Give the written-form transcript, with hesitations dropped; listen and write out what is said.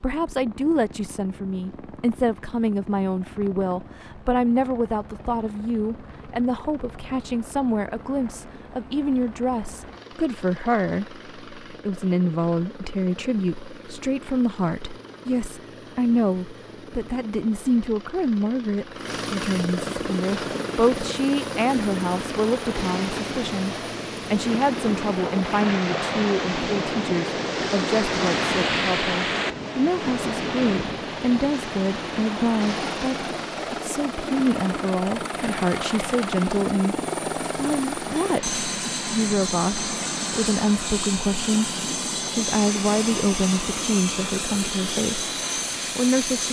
Perhaps I do let you send for me, instead of coming of my own free will, but I'm never without the thought of you, and the hope of catching somewhere a glimpse of even your dress." Good for her. It was an involuntary tribute, straight from the heart. "Yes, I know, but that didn't seem to occur to Margaret," returned Mrs. Kinder. Both she and her house were looked upon with suspicion, and she had some trouble in finding the 2 or 3 teachers of just the right sort to help her. "The Mill House is good, and does good, I acknowledge, but it's so puny after all. At heart she's so gentle and... what?" he broke off, with an unspoken question, his eyes widely open with the change that had come to her face. When Nurse